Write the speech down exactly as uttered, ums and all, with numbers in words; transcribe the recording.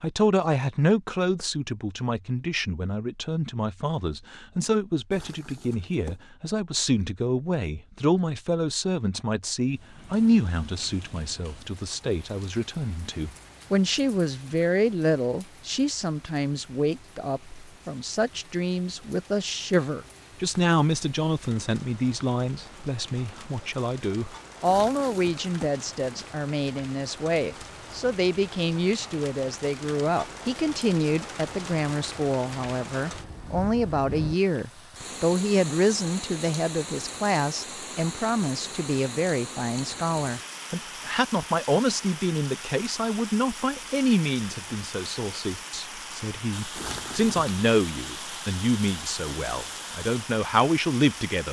I told her I had no clothes suitable to my condition when I returned to my father's, and so it was better to begin here, as I was soon to go away, that all my fellow servants might see I knew how to suit myself to the state I was returning to. When she was very little, she sometimes waked up from such dreams with a shiver. Just now Mister Jonathan sent me these lines. Bless me, what shall I do? All Norwegian bedsteads are made in this way, so they became used to it as they grew up. He continued at the grammar school, however, only about a year, though he had risen to the head of his class and promised to be a very fine scholar. And had not my honesty been in the case, I would not by any means have been so saucy, said he. Since I know you, and you me so well, I don't know how we shall live together